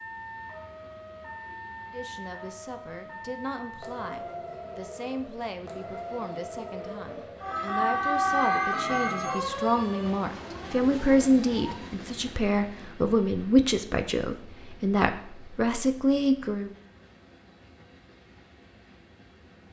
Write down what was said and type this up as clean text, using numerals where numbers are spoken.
the repetition of this supper did not imply that the same play would be performed a second time, and neither saw that the changes would be strongly marked. Family prayers indeed, and such a pair of women, witches by Jove, in that rascally group.